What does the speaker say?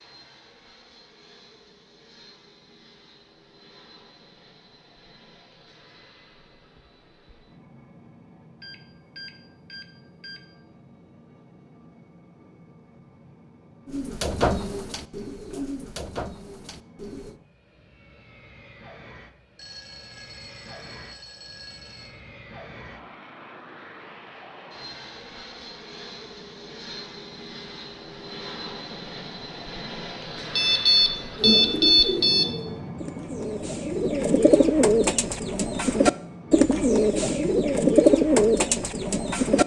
(no speech)